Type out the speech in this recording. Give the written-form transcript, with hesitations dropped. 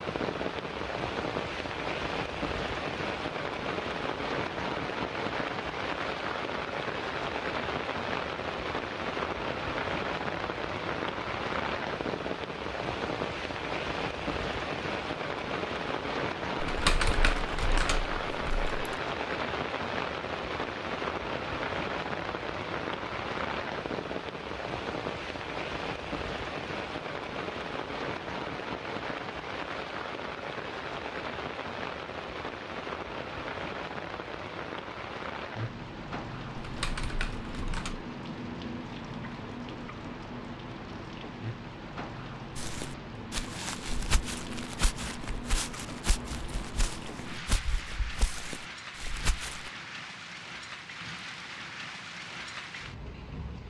(no speech)